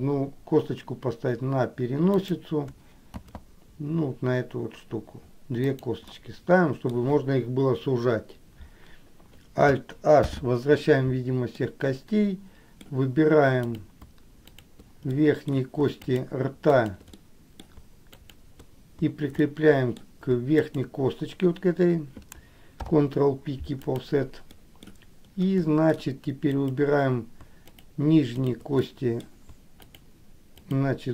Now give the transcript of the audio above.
Ну, косточку поставить на переносицу. Ну, вот на эту вот штуку. 2 косточки ставим, чтобы можно их было сужать. Alt-H. Возвращаем видимость всех костей. Выбираем верхние кости рта. И прикрепляем к верхней косточке, вот к этой. Ctrl-P, Keep Offset. И, значит, теперь выбираем нижние кости. Значит,